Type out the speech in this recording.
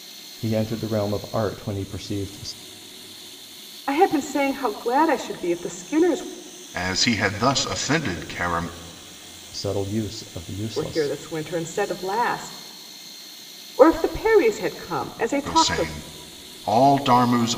He entered the realm of art when he perceived this. I had been saying how glad I should be if the Skinners... As he had thus offended Karam... Subtle use of the useless. We're here this winter instead of last. Or if the Perrys had come, as I talked of... All Dharmu's